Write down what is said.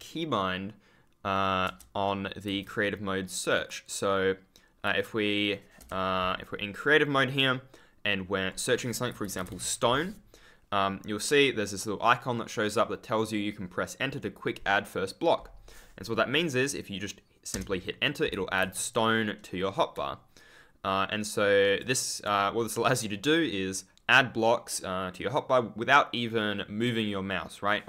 keybind on the creative mode search. So if we're in creative mode here and we're searching something, for example, stone, you'll see there's this little icon that shows up that tells you can press enter to quick add first block. And so what that means is if you just simply hit enter, it'll add stone to your hotbar. And so this, what this allows you to do is add blocks to your hotbar without even moving your mouse, right?